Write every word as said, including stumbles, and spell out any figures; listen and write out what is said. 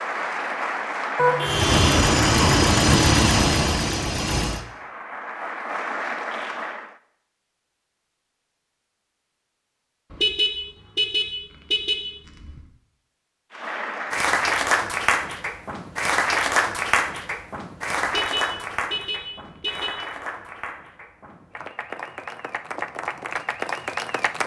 (no speech)